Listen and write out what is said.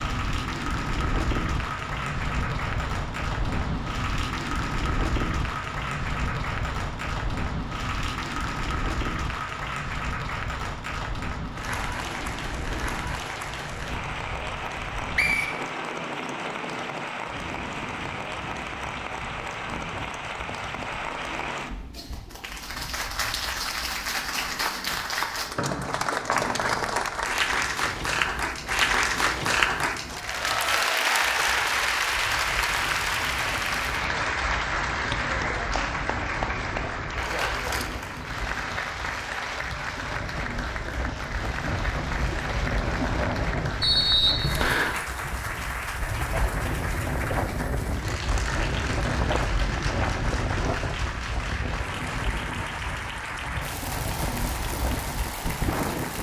(no speech)